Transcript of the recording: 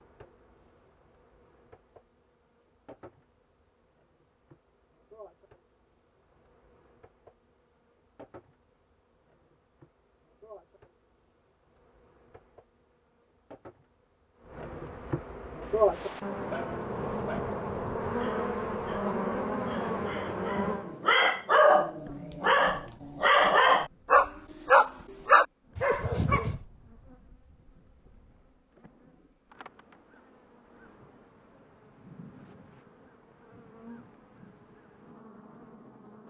(no speech)